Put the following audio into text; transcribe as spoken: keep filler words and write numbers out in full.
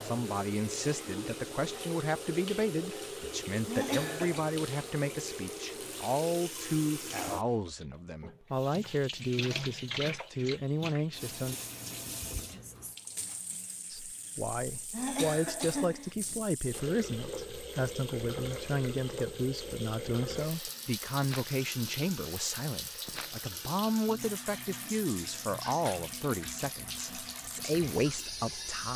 Somebody insisted that the question would have to be debated, which meant that everybody would have to make a speech. All two thousand of them. All I care to do is to suggest to anyone anxious to Why? Why, it's just like sticky flypaper, isn't it? Asked Uncle Wiggily, trying again to get loose, but not doing so. The convocation chamber was silent, like a bomb with a defective fuse for all of thirty seconds. A waste of time.